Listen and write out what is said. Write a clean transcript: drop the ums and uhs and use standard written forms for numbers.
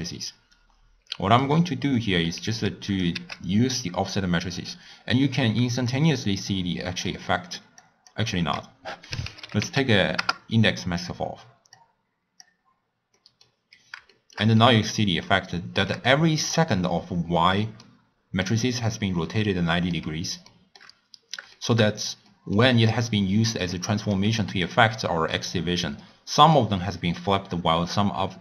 matrices. What I'm going to do here is just to use the offset matrices, and you can instantaneously see the actual effect. Actually not. Let's take a index mask off. And now you see the effect that every second of Y matrices has been rotated 90 degrees. So that's when it has been used as a transformation to effect our X division. Some of them has been flipped while some of